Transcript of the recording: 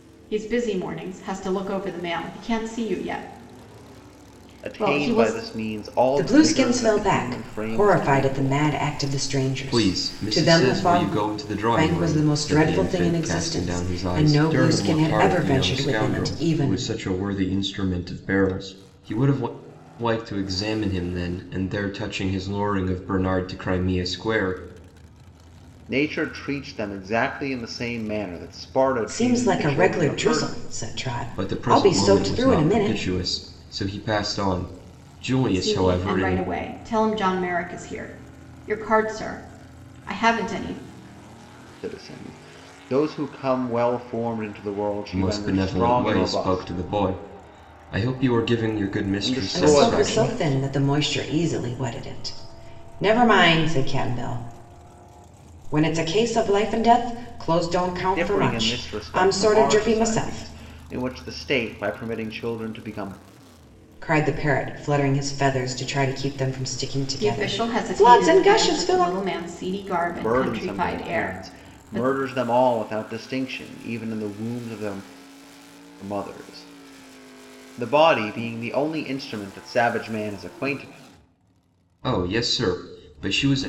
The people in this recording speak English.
He's busy mornings, has to look over the mail. He can't see you yet. Attained by this means all the Blueskins fell back, horrified at the mad act of the strangers. Please, Mrs. To them, the Fang was the most dreadful thing in existence, and no Blueskin had ever ventured within it, even. He was such a worthy instrument of Barrows. He would have liked to examine him then, and there touching his luring of Bernard to Crimea Square. Nature treats them exactly in the same manner that Sparta. Seems like a regular drizzle, said Trot. But the present I'll be soaked through in a minute. Propitious, so he passed on. Julius, however, and right away. Tell him John Merrick is here. Your card, sir. I haven't any. Citizen. Those who come well formed into the world should most benevolent way spoke to the boy. I hope you are giving your good mistress satisfaction. The silk was so thin that the moisture easily wetted it. Never mind, said Captain Bell. When it's a case of life and death, clothes don't count for much. I'm sort of drippy myself. In which the state, by permitting children to become... cried the parrot, fluttering his feathers to try to keep them from sticking together. The official hesitated. Floods and gushes fill up the little man's seedy garb and countrified air. Murders them all without distinction, even in the wombs of their mothers. The body being the only instrument that savage man is acquainted with. Oh, yes, sir. But she was